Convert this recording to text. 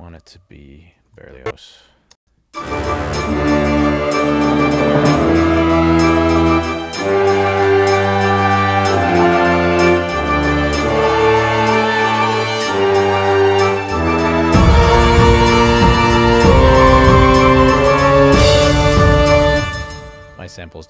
want it to be Berlioz. My samples